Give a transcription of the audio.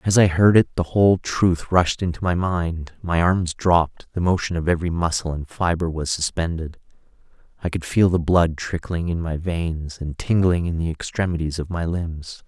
As I heard it, the whole truth rushed into my mind. My arms dropped. The motion of every muscle and fiber was suspended. I could feel the blood trickling in my veins and tingling in the extremities of my limbs.